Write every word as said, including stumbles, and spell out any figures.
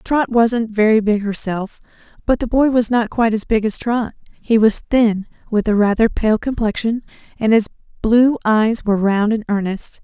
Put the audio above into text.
Trot wasn't very big herself, but the boy was not quite as big as Trot. He was thin, with a rather pale complexion, and his blue eyes were round and earnest.